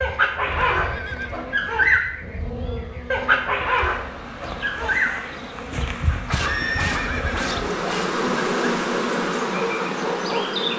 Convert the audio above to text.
(no speech)